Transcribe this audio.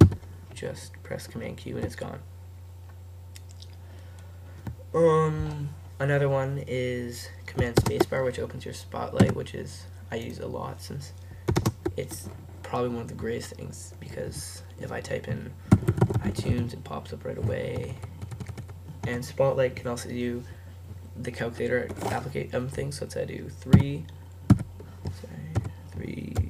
just press Command Q and it's gone. Another one is Command Spacebar, which opens your Spotlight, which is I use a lot since it's probably one of the greatest things, because if I type in iTunes, it pops up right away. And Spotlight can also do the calculator thing, so let's say I do 3,